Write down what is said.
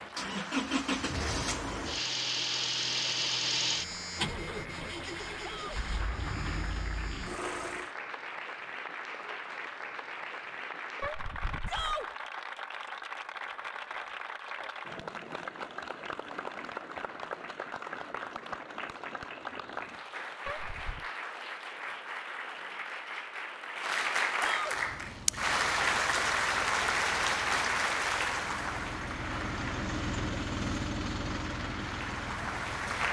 (no speech)